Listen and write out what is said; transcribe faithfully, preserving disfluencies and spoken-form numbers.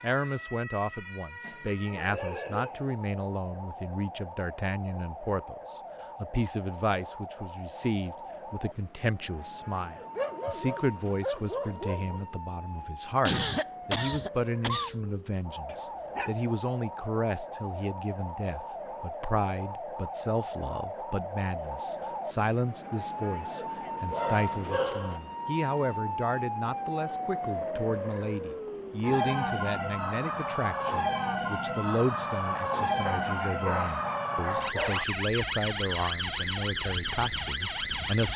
Aramis went off at once, begging Athos not to remain alone within reach of D'Artagnan and Porthos, a piece of advice which was received with a contemptuous smile. A secret voice whispered to him at the bottom of his heart that he was but an instrument of vengeance, that he was only caressed till he had given death. But pride, but self-love, but madness silenced this voice and stifled its murmur. He, however, darted not the less quickly toward Milady, yielding to that magnetic attraction which the lodestone exercises over men, that they should lay aside their arms and military costume and